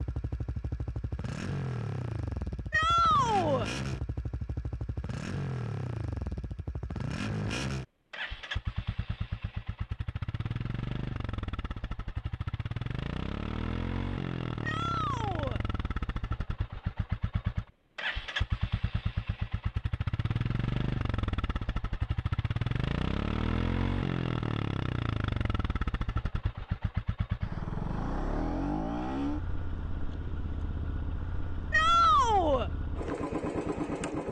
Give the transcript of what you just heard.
No!